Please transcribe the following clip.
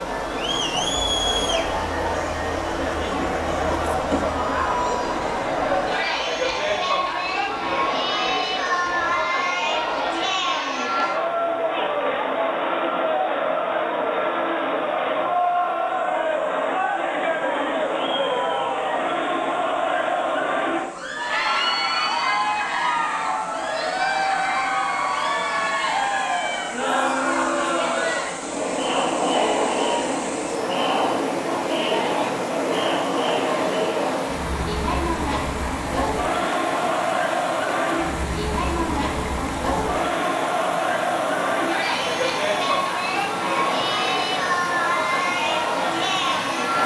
(no speech)